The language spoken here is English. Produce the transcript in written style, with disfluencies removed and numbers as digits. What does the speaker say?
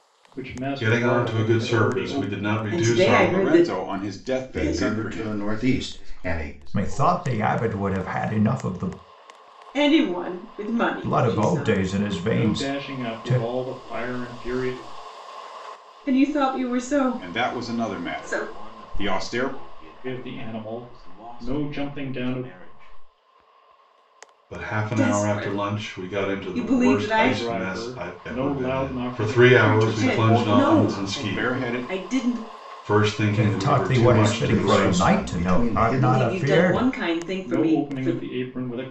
Getting on to a good surface, we did not reduce our Lorenzo on his deathbed to the northeast. I thought the abbot would have had enough of the anyone with money. Blood of Odes in his veins. Dashing up with all the fire and fury. And you thought you were so... And that was another matter. So... The austere... Give the animal. No jumping down. But half an hour after lunch, we got into the worst ice mess I've ever been in. For 3 hours, we plunged on and skied. I didn't... First thinking it taught thee what is fitting for a knight to know. Art not afeard. You've done one kind thing for me. No opening of the apron with a